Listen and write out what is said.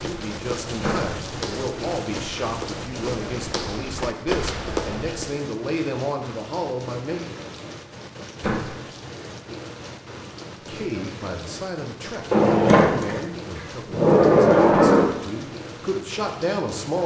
be just in time. We'll all be shocked if you run against the police like this, and next thing to lay them onto the hollow by making a cave by the side of the track. Man, could have shot down a small